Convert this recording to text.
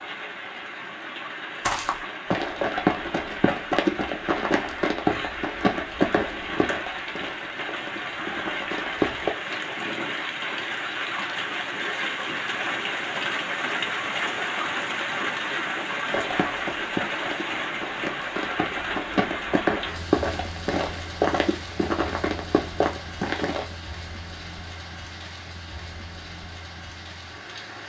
(no speech)